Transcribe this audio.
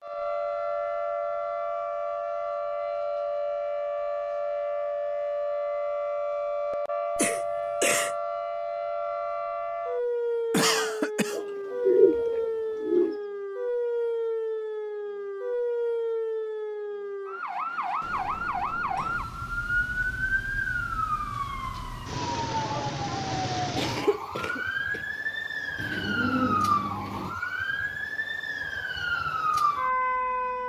(no speech)